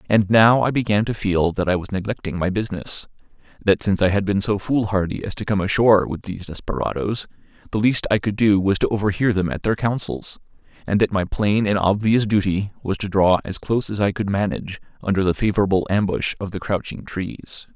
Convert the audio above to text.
And now I began to feel that I was neglecting my business, that since I had been so foolhardy as to come ashore with these desperadoes, the least I could do was to overhear them at their councils, and that my plain and obvious duty was to draw as close as I could manage under the favorable ambush of the crouching trees.